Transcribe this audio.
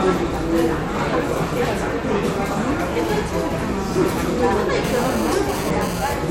(no speech)